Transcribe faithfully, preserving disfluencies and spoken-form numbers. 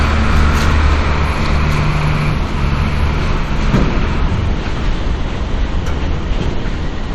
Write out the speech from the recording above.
(no speech)